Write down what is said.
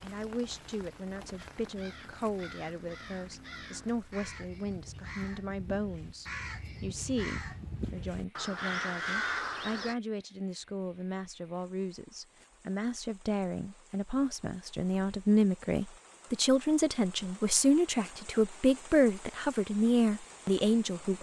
And I wish too it were not so bitterly cold, he added with a curse. This northwesterly wind has gotten into my bones. You see, rejoined Chauvelin drily, I graduated in the school of a master of all ruses, a master of daring, and a past master in the art of mimicry. The children's attention was soon attracted to a big bird that hovered in the air. The angel who